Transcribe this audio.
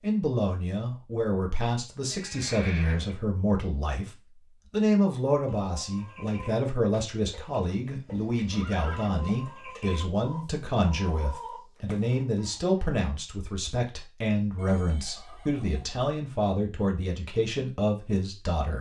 In Bologna, where were passed the 67 years of her mortal life, the name of Laura Bassi, like that of her illustrious colleague, Luigi Galvani, is one to conjure with, and a name that is still pronounced with respect and reverence, due to the Italian father toward the education of his daughter.